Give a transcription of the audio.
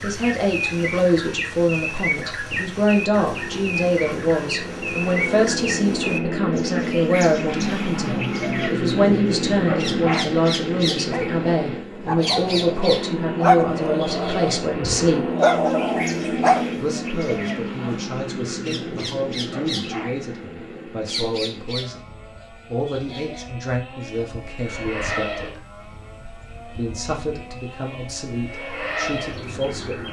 His head ached from the blows which had fallen upon it. It was growing dark, June day though it was, and when first he seems to have become exactly aware of what had happened to him, it was when he was turned into one of the larger rooms of the Abbaye, in which all were put who had no other allotted place wherein to sleep. It was supposed that he would try to escape the horrible doom which awaited him by swallowing poison. All that he ate and drank was therefore carefully inspected. Being suffered to become obsolete, treated with false witness,